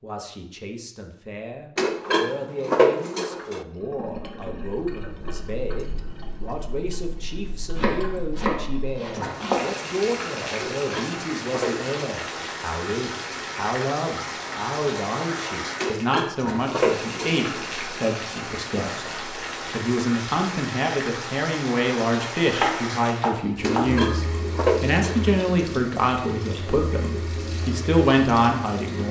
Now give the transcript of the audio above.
Was she chaste and fair? Worthy a king's, or more a Roman's bed? What race of chiefs and heroes did she bear? What daughter of their beauties was the heir? How lived, how loved, how died she? It was not so much that he ate that was scarce, but he was in the constant habit of carrying away large fish to hide for future use. And as he generally forgot where he had put them, he still went on hiding more.